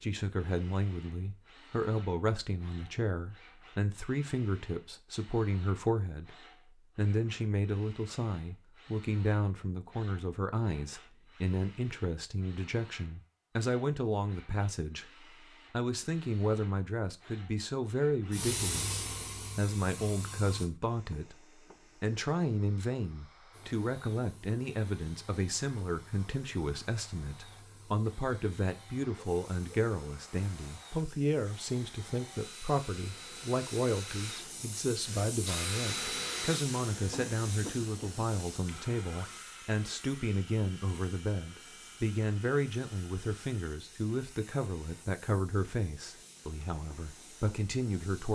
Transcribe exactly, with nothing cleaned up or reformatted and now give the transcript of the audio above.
She shook her head languidly, her elbow resting on the chair, and three fingertips supporting her forehead, and then she made a little sigh, looking down from the corners of her eyes in an interesting dejection. As I went along the passage, I was thinking whether my dress could be so very ridiculous as my old cousin thought it, and trying in vain to recollect any evidence of a similar contemptuous estimate on the part of that beautiful and garrulous dandy. Pothier seems to think that property, like royalties, exists by divine right. Cousin Monica set down her two little vials on the table, and stooping again over the bed, began very gently with her fingers to lift the coverlet that covered her face, however, but continued her tour